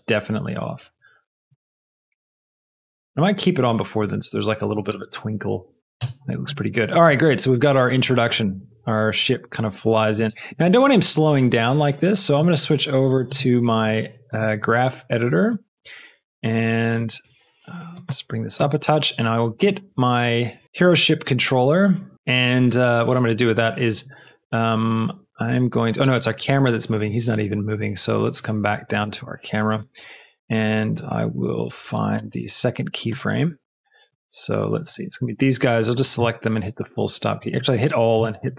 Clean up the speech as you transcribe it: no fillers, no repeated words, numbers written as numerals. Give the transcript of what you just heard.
definitely off. I might keep it on before then, so there's like a little bit of a twinkle. It looks pretty good. All right, great. So we've got our introduction. Our ship kind of flies in. Now I don't want him slowing down like this, so I'm going to switch over to my graph editor and just bring this up a touch, and I will get my hero ship controller. And what I'm going to do with that is I'm going to, oh no, it's our camera that's moving. He's not even moving. So let's come back down to our camera, and I will find the second keyframe. So let's see, it's going to be these guys. I'll just select them and hit the full stop key. Actually, I hit all and hit